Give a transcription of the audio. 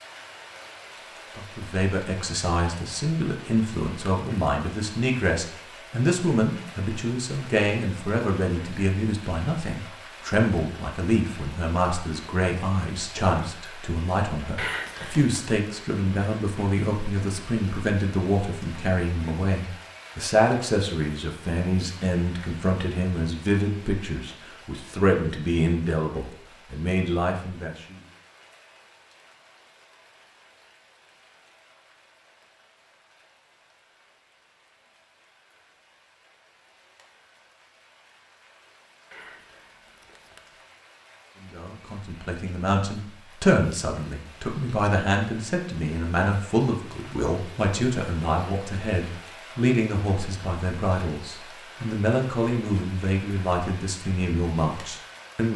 Dr. Weber exercised a singular influence over the mind of this negress, and this woman, habitually so gay and forever ready to be amused by nothing, trembled like a leaf when her master's grey eyes chanced to alight on her. A few stakes driven down before the opening of the spring prevented the water from carrying them away. The sad accessories of Fanny's end confronted him as vivid pictures which threatened to be indelible and made life in Bathsheba. Contemplating the mountain, turned suddenly, took me by the hand, and said to me in a manner full of goodwill, my tutor and I walked ahead, leading the horses by their bridles, and the melancholy moon vaguely lighted this funereal march.